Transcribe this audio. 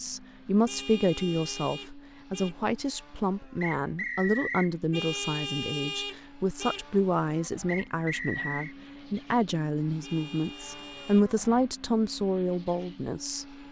You must figure to yourself as a whitish, plump man, a little under the middle size and age, with such blue eyes as many Irishmen have, and agile in his movements, and with a slight tonsorial baldness.